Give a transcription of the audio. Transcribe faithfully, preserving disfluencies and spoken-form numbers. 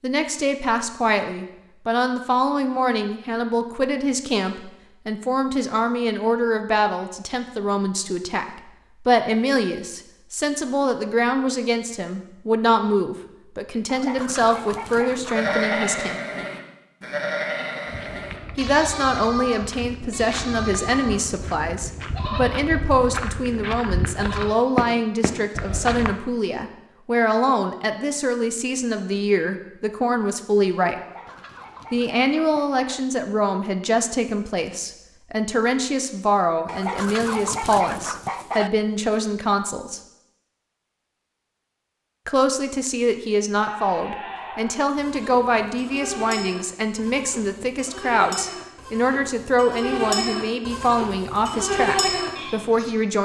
The next day passed quietly, but on the following morning Hannibal quitted his camp and formed his army in order of battle to tempt the Romans to attack. But Aemilius, sensible that the ground was against him, would not move, but contented himself with further strengthening his camp. He thus not only obtained possession of his enemy's supplies, but interposed between the Romans and the low-lying district of southern Apulia, where alone, at this early season of the year, the corn was fully ripe. The annual elections at Rome had just taken place, and Terentius Varro and Aemilius Paulus had been chosen consuls. Closely to see that he is not followed, and tell him to go by devious windings and to mix in the thickest crowds, in order to throw anyone who may be following off his track before he rejoins